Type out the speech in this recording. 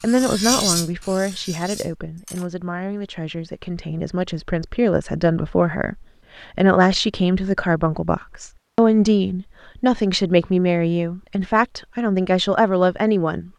And then it was not long before she had it open and was admiring the treasures it contained as much as Prince Peerless had done before her. And at last she came to the carbuncle box. "Oh, indeed, nothing should make me marry you. In fact, I don't think I shall ever love anyone,"